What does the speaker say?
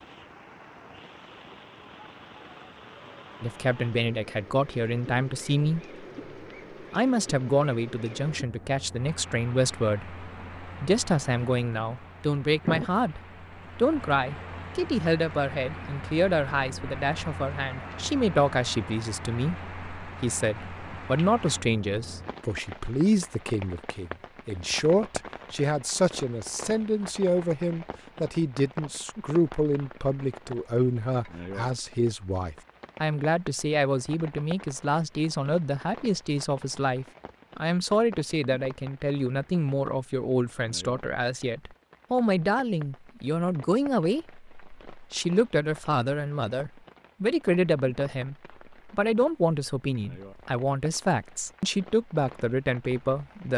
If Captain Benedek had got here in time to see me, I must have gone away to the junction to catch the next train westward. Just as I am going now. Don't break my heart. Don't cry. Kitty held up her head and cleared her eyes with a dash of her hand. She may talk as she pleases to me, he said, but not to strangers. For she pleased the King of Kings. In short, she had such an ascendancy over him that he didn't scruple in public to own her as his wife. I am glad to say I was able to make his last days on earth the happiest days of his life. I am sorry to say that I can tell you nothing more of your old friend's daughter as yet. Oh, my darling, you're not going away? She looked at her father and mother, very creditable to him. But I don't want his opinion. I want his facts. She took back the written paper, the